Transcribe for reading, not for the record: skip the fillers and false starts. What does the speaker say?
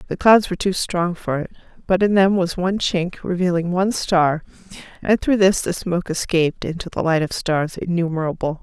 The clouds were too strong for it, but in them was one chink, revealing one star, and through this the smoke escaped into the light of stars innumerable.